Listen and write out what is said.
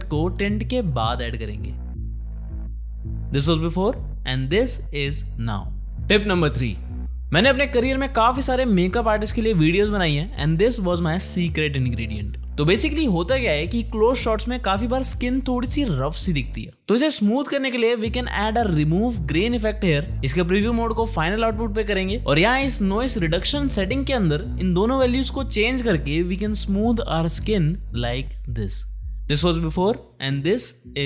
को टेंट के बाद ऐड करेंगे। This was before and this is now. Tip number 3, मैंने अपने करियर में काफी सारे मेकअप आर्टिस्ट के लिए वीडियोस बनाई हैं and this was my secret ingredient. तो बेसिकली होता क्या है कि क्लोज शॉट्स में काफी बार स्किन थोड़ी सी रफ सी दिखती है, तो इसे स्मूथ करने के लिए we can add a remove grain effect here. इसके प्रीव्यू मोड को फाइनल आउटपुट पे करेंगे और यहाँ इस नॉइस रिडक्शन सेटिंग के अंदर इन दोनों वैल्यूज को चेंज करके we can smooth our skin like this. This was before and this